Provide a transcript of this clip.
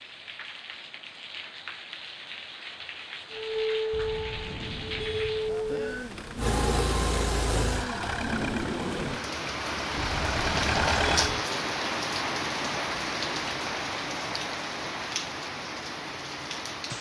(no speech)